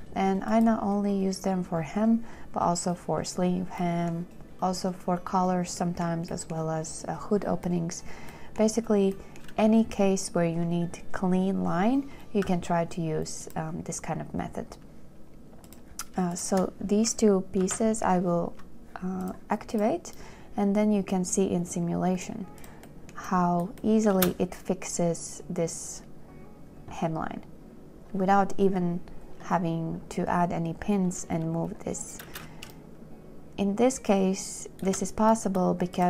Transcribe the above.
And I not only use them for hem, but also for sleeve hem, also for collars sometimes, as well as hood openings. Basically, any case where you need clean line, you can try to use this kind of method. So these two pieces I will activate, and then you can see in simulation how easily it fixes this hemline without even having to add any pins and move this. In this case, this is possible because